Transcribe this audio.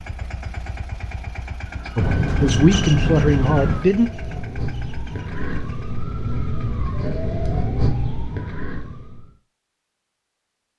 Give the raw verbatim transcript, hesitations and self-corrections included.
Was weak and fluttering hard, didn't...